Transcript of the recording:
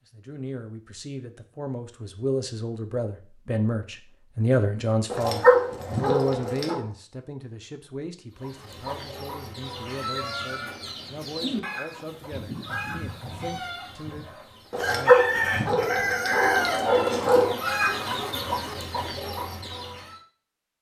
As they drew nearer, we perceived that the foremost was Willis's older brother, Ben Murch, and the other, John's father. The order was obeyed, and stepping to the ship's waist, he placed his powerful shoulders against the wheelboard and said, "Now, boys, all shove together. Think, Tudor."